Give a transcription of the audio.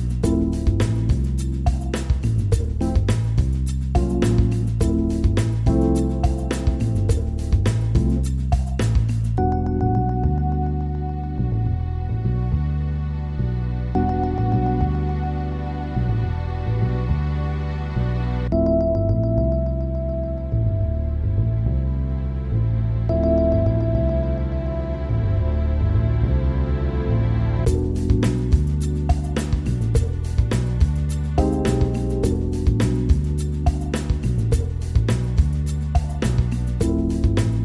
(no speech)